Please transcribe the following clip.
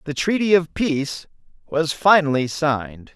The Treaty of Peace was finally signed.